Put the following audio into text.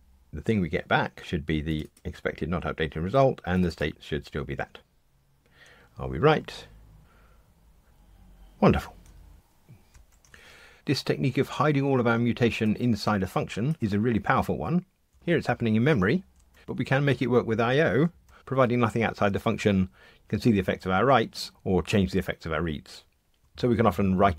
The thing we get back should be the expected not updated result, and the state should still be that. Are we right? Wonderful. This technique of hiding all of our mutation inside a function is a really powerful one. Here it's happening in memory, but we can make it work with I/O, providing nothing outside the function can see the effects of our writes or change the effects of our reads. So we can often write